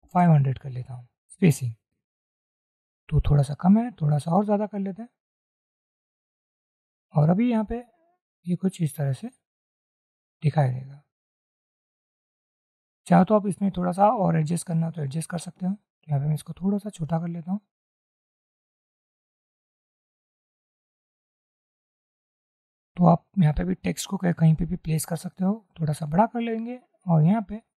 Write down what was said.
500 कर लेता हूँ स्पेसिंग, तो थोड़ा सा कम है, थोड़ा सा और ज़्यादा कर लेते हैं। और अभी यहाँ पे ये कुछ इस तरह से दिखाई देगा। चाहो तो आप इसमें थोड़ा सा और एडजस्ट करना तो एडजस्ट कर सकते हो। तो यहाँ पे मैं इसको थोड़ा सा छोटा कर लेता हूँ। तो आप यहाँ पे भी टेक्स्ट को कहीं पे भी प्लेस कर सकते हो, थोड़ा सा बड़ा कर लेंगे और यहाँ पे